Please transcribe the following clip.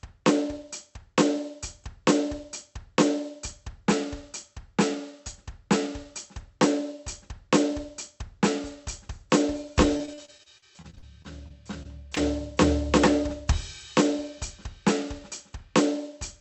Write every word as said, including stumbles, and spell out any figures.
(no speech)